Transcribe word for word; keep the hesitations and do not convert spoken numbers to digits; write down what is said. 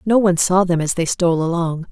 No one saw them as they stole along.